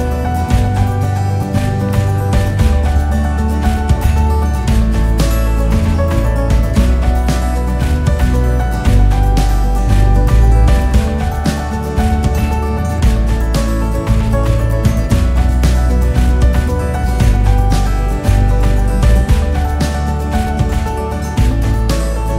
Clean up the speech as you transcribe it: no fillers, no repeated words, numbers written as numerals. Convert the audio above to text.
(no speech)